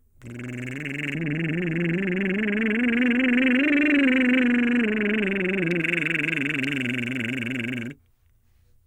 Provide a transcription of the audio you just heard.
(no speech)